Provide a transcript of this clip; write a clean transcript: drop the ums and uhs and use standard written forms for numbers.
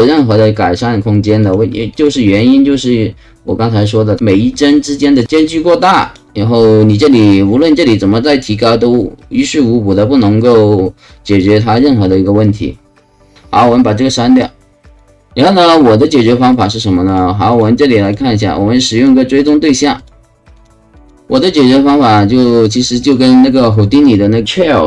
任何的改善空间的。原因就是我刚才说的，每一帧之间的间距过大，然后你这里无论这里怎么再提高都于事无补的，不能够解决它任何的一个问题。好，我们把这个删掉。然后呢，我的解决方法是什么呢？好，我们这里来看一下，我们使用个追踪对象。我的解决方法其实就跟那个 Houdini 的那个 Trail